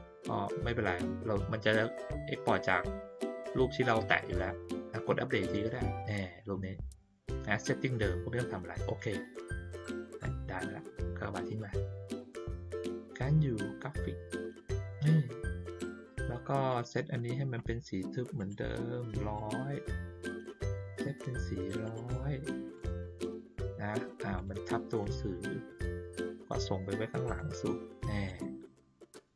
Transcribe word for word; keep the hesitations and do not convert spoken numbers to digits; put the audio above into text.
อ๋อไม่เป็นไรเรามันจะเอ็กพอร์ตจากรูปที่เราแตะอยู่แล้วกดอัปเดตทีก็ได้แหมรูปนี้นะเซตติ้งเดิมก็ไม่ต้องทำอะไรโอเคได้แล้วก็มาทิ้งมาการอยู่กราฟิกนี่แล้วก็เซตอันนี้ให้มันเป็นสีทึบเหมือนเดิมร้อยเซตเป็นสีร้อยนะอ่ามันทับตัวสื่อก็ส่งไปไว้ข้างหลังสุดแหม